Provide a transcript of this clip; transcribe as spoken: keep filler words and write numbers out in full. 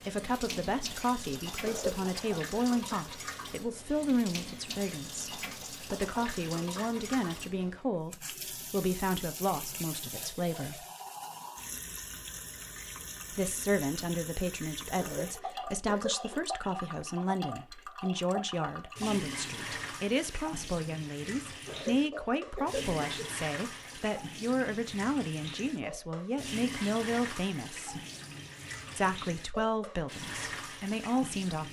If a cup of the best coffee be placed upon a table boiling hot, it will fill the room with its fragrance. But the coffee, when warmed again after being cold, will be found to have lost most of its flavor. This servant, under the patronage of Edwards, established the first coffee house in London, in George Yard, Lombard Street. It is possible, young ladies, nay, quite probable, I should say, that your originality and genius will yet make Millville famous. Exactly twelve buildings, and they all seemed off